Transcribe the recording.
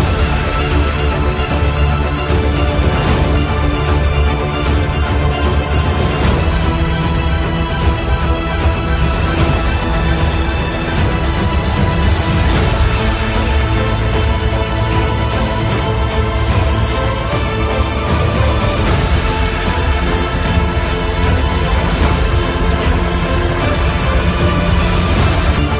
(no speech)